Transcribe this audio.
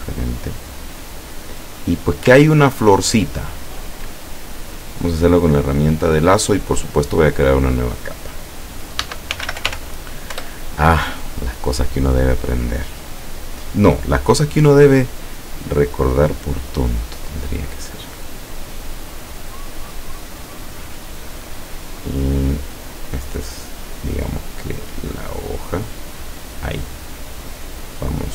diferente. Y pues que hay una florcita. Vamos a hacerlo con la herramienta de lazo y por supuesto voy a crear una nueva capa. Las cosas que uno debe aprender. No, las cosas que uno debe recordar por tonto tendría que ser. Y esta es, digamos que la hoja. Ahí. Vamos